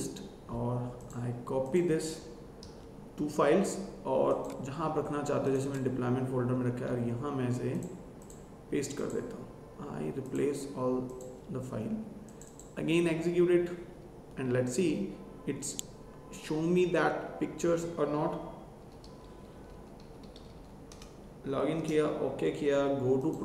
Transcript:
और आई copy this 2 files और जहाँ आप रखना चाहते हैं, जैसे मैंने डिप्लॉयमेंट फोल्डर में रखा है, और यहाँ मैं इसे पेस्ट कर देता हूँ। आई replace all the file, again execute it and let's see it's show me that pictures or not। Login किया, ओके किया, गो टू